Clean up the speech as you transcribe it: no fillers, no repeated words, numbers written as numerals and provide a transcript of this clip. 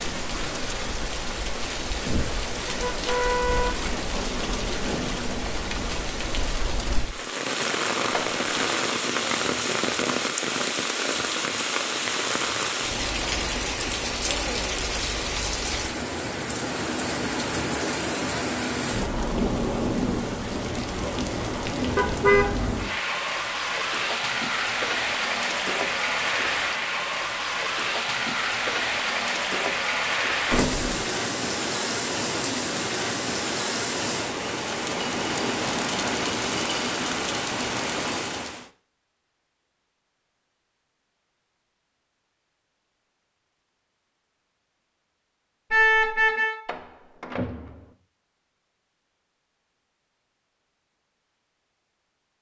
(no speech)